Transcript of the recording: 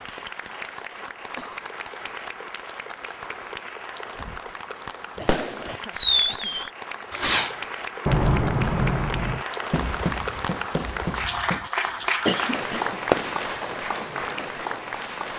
(no speech)